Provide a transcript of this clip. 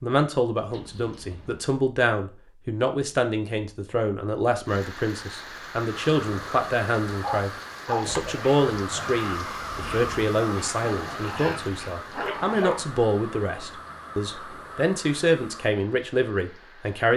The man told about Humpty Dumpty, that tumbled down, who notwithstanding came to the throne, and at last married the princess. And the children clapped their hands and cried. There was such a bawling and screaming, the fir tree alone was silent, and he thought to himself, am I not to bawl with the rest? Then 2 servants came in rich livery, and carried